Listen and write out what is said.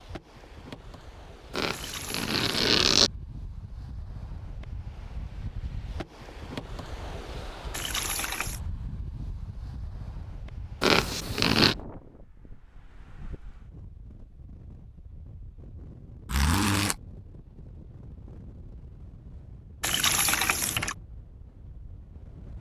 (no speech)